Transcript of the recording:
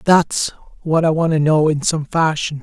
That's what I want to know in some fashion.